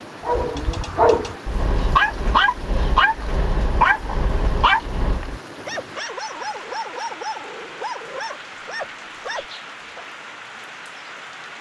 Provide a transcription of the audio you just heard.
(no speech)